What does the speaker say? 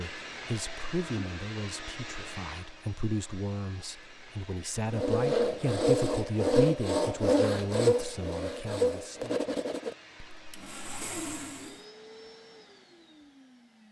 His privy member was putrefied and produced worms, and when he sat upright, he had difficulty of breathing, which was very loathsome on account of his state.